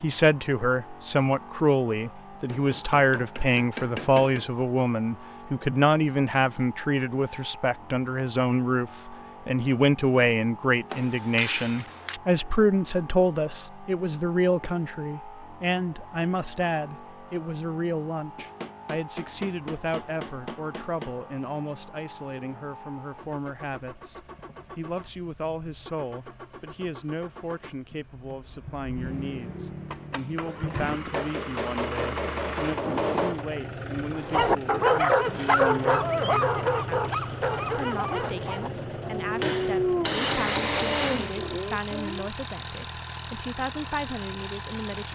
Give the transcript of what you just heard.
He said to her, somewhat cruelly, that he was tired of paying for the follies of a woman who could not even have him treated with respect under his own roof, and he went away in great indignation. As Prudence had told us, it was the real country, and, I must add, it was a real lunch. I had succeeded without effort or trouble in almost isolating her from her former habits. He loves you with all his soul, but he has no fortune capable of supplying your needs, and he will be bound to leave you one day, when it will be too late, and when the Duke will refuse to be on your If I'm not mistaken, an average depth of 3,200 meters was found in the North Atlantic, and 2,500 meters in the Mediterranean.